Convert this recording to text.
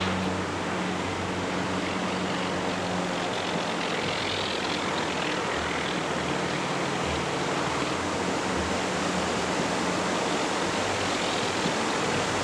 (no speech)